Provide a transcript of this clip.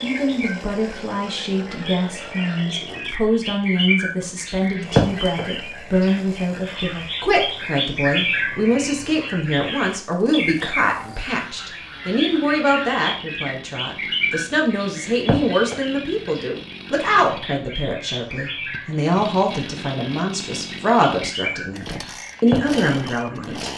Even the butterfly-shaped gas fans posed on the ends of the suspended T-bracket burned without a quiver. "Quick!" cried the boy. "We must escape from here at once, or we will be caught and patched." "I needn't worry about that," replied Trot. "The snub-noses hate me worse than the people do." "Look out!" cried the parrot sharply, and they all halted to find a monstrous frog obstructing their path. Any other umbrella might,